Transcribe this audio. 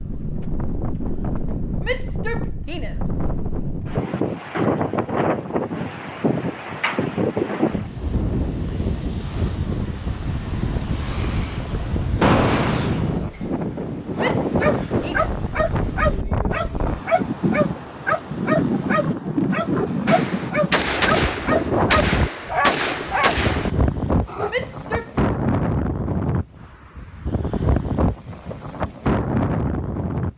Mr. Penis.